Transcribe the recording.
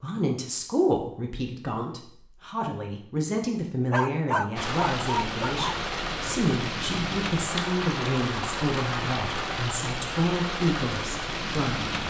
"Gone into school?" repeated Gaunt, haughtily, resenting the familiarity as well as the information. Soon she heard the sound of wings over her head, and saw 12 eagles flying.